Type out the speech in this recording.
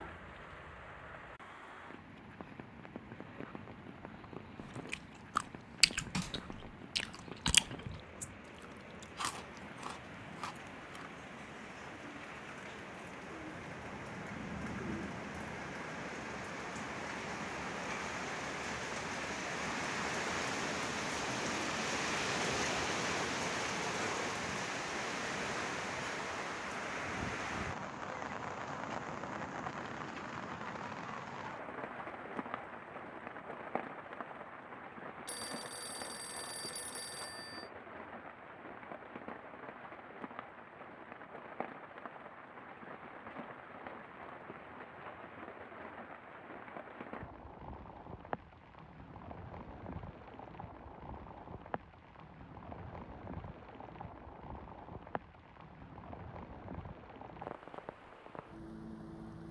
(no speech)